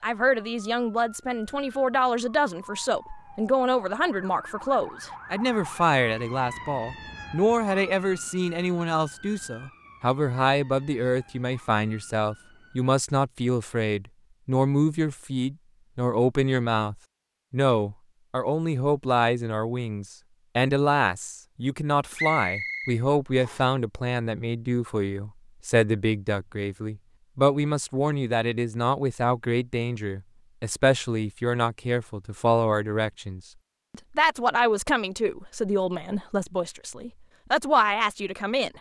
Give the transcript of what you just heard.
I've heard of these young bloods spending $24 a dozen for soap and going over the 100 mark for clothes. I'd never fired at a glass ball, nor had I ever seen anyone else do so. However high above the earth you may find yourself, you must not feel afraid, nor move your feet, nor open your mouth. No, our only hope lies in our wings. And alas, you cannot fly. We hope we have found a plan that may do for you, said the big duck gravely. But we must warn you that it is not without great danger, especially if you are not careful to follow our directions. That's what I was coming to, said the old man, less boisterously. That's why I asked you to come in.